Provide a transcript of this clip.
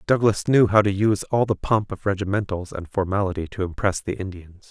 Douglas knew how to use all the pomp of regimentals and formality to impress the Indians.